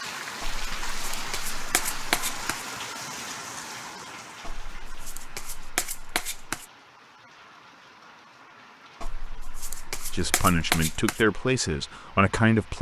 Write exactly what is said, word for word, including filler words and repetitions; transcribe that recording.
Just punishment took their places on a kind of